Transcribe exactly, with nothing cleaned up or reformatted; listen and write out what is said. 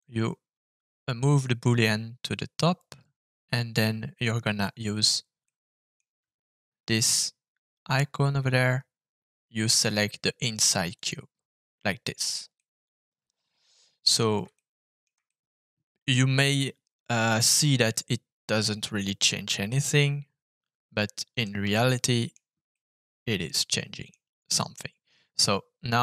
you uh, move the Boolean to the top, and then you're gonna use this icon over there. You select the inside cube like this. So you may uh, see that it doesn't really change anything, but in reality, it is changing something. So now